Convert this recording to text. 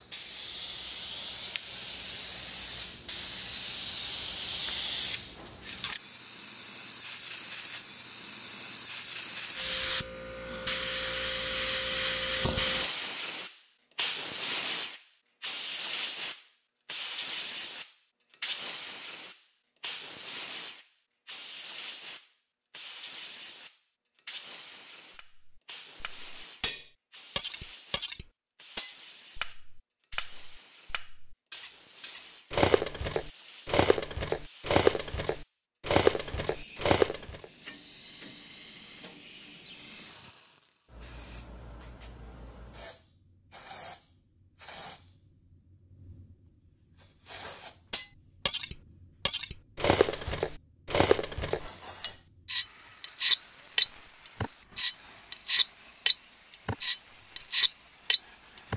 (no speech)